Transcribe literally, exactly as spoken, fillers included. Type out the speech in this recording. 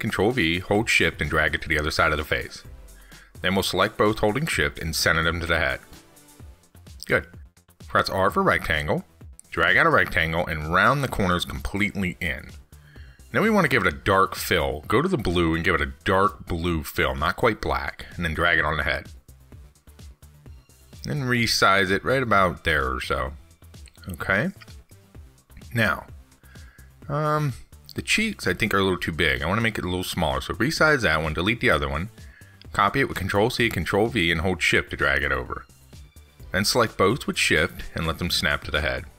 Control V, hold shift and drag it to the other side of the face. Then we'll select both holding shift and center them to the head. Good. Press R for rectangle, drag out a rectangle and round the corners completely in. Then we want to give it a dark fill. Go to the blue and give it a dark blue fill, not quite black, and then drag it on the head. Then resize it right about there or so. Okay. Now, um, the cheeks I think are a little too big. I want to make it a little smaller, so resize that one, delete the other one, copy it with Control C, Control V, and hold shift to drag it over. Then select both with shift and let them snap to the head.